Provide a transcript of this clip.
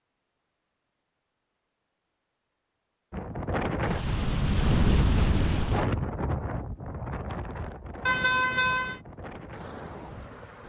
(no speech)